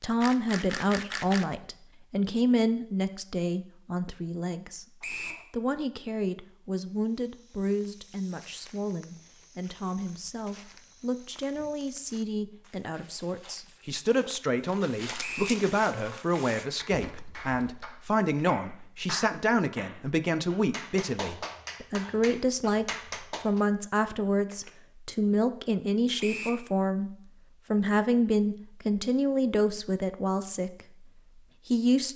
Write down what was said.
Tom had been out all night, and came in next day on 3 legs. The one he carried was wounded, bruised, and much swollen, and Tom himself looked generally seedy and out of sorts. He stood up straight on the lead, looking about her for a way of escape, and, finding none, she sat down again and began to weep bitterly. A great dislike, for months afterwards, to milk in any shape or form, from having been continually dosed with it while sick. He used